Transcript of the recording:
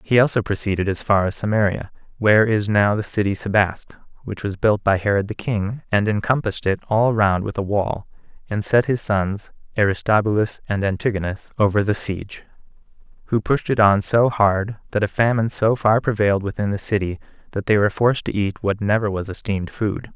He also proceeded as far as Samaria, where is now the city Sebast, which was built by Herod the king, and encompassed it all round with a wall, and set his sons, Aristobulus and Antigonus, over the siege, who pushed it on so hard that a famine so far prevailed within the city that they were forced to eat what never was esteemed food.